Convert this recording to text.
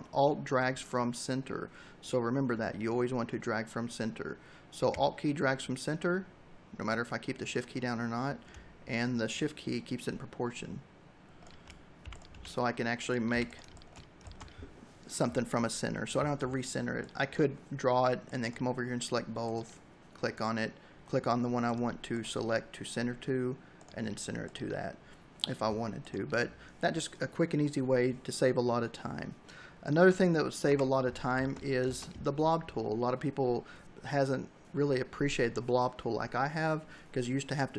Alt drags from center. So remember that. You always want to drag from center. So Alt key drags from center, no matter if I keep the Shift key down or not, and the Shift key keeps it in proportion. So I can actually make something from a center. So I don't have to recenter it. I could draw it and then come over here and select both, click on it, click on the one I want to select to center to, and then center it to that if I wanted to. But that's just a quick and easy way to save a lot of time. Another thing that would save a lot of time is the blob tool. A lot of people hasn't really appreciated the blob tool like I have, because you used to have to